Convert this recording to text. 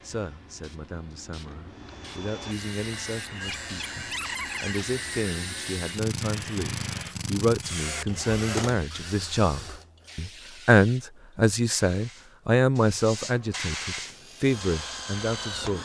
"Sir," said Madame the Samurai, without using any circumlocution, and as if fearing she had no time to lose, "you wrote to me concerning the marriage of this child. And, as you say, I am myself agitated, feverish, and out of sorts.